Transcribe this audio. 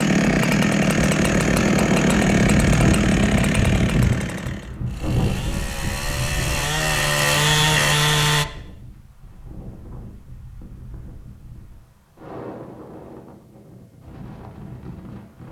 (no speech)